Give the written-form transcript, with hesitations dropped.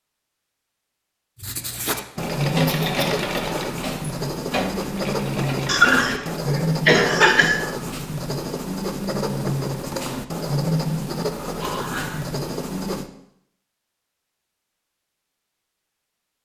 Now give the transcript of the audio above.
(no speech)